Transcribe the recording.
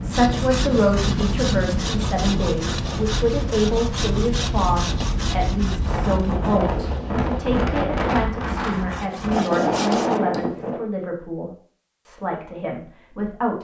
Such was the road to be traversed in 7 days, which would enable Phileas Fogg, at least so he hoped, to take the Atlantic steamer at New York on the 11th for Liverpool, slight to him, without